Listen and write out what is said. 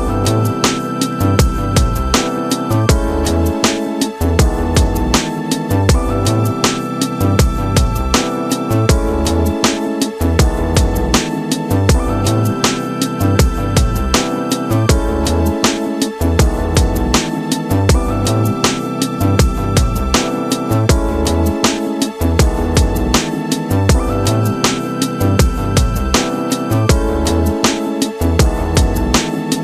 (no speech)